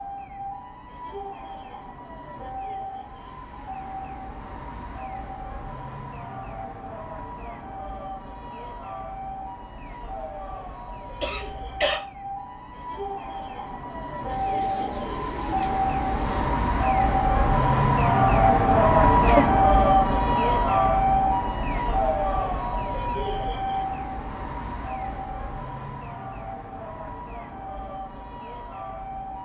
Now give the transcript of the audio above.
(no speech)